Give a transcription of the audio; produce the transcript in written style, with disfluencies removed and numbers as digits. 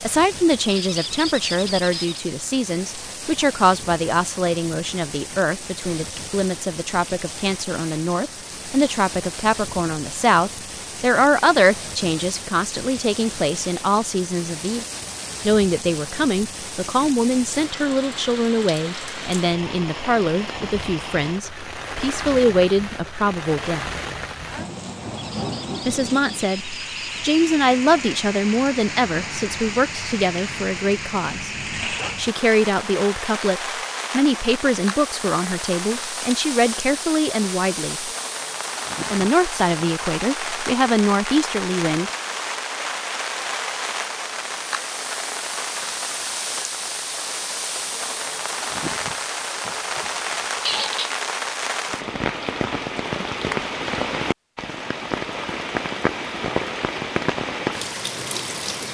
Aside from the changes of temperature that are due to the seasons, which are caused by the oscillating motion of the Earth between the limits of the Tropic of Cancer on the north and the Tropic of Capricorn on the south, there are other changes constantly taking place in all seasons of the year. Knowing that they were coming, the calm woman sent her little children away, and then, in the parlor, with a few friends, peacefully awaited a probable death. Mrs. Mott said, "James and I loved each other more than ever since we worked together for a great cause." She carried out the old couplet. Many papers and books were on her table, and she read carefully and widely. On the north side of the equator, we have a northeasterly wind,